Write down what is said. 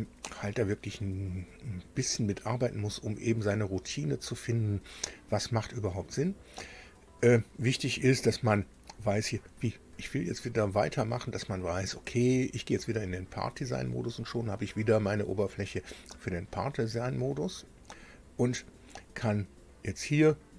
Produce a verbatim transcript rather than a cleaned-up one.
halt da wirklich ein bisschen mitarbeiten muss, um eben seine Routine zu finden, was macht überhaupt Sinn. Äh, wichtig ist, dass man weiß, hier, wie, ich will jetzt wieder weitermachen, dass man weiß, okay, ich gehe jetzt wieder in den Part-Design-Modus und schon habe ich wieder meine Oberfläche für den Part-Design-Modus und kann jetzt hier